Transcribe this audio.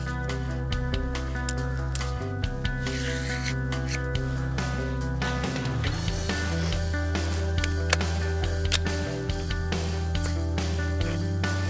(no speech)